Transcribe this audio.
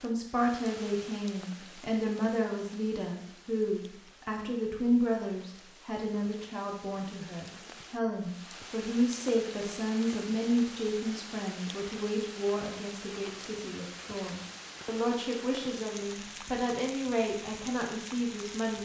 From Sparta they came, and their mother was Leda, who, after the twin brothers, had another child born to her, Helen, for whose sake the sons of many of Jason's friends were to wage war against the great city of Troy. Your lordship wishes of me, but at any rate I cannot receive this money